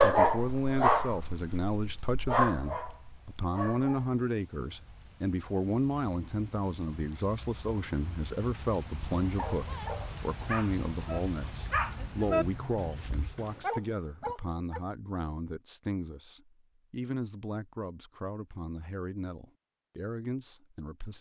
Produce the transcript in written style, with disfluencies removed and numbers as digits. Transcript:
that before the land itself has acknowledged touch of man, upon 1 in 100 acres, and before 1 mile in 10,000 of the exhaustless ocean has ever felt the plunge of hook, or combing of the haul nets, lo, we crawl in flocks together upon the hot ground that stings us, even as the black grubs crowd upon the harried nettle. Arrogance and rapacity